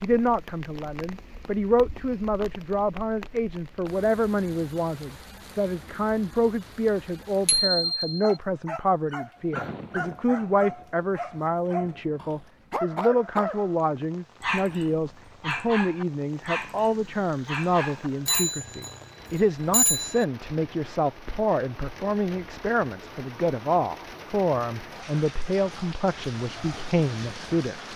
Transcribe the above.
He did not come to London, but he wrote to his mother to draw upon his agents for whatever money was wanted, so that his kind, broken-spirited old parents had no present poverty to fear. His secluded wife ever smiling and cheerful, his little comfortable lodgings, snug meals, and homely evenings had all the charms of novelty and secrecy. It is not a sin to make yourself poor in performing experiments for the good of all. Form, and the pale complexion which became the student.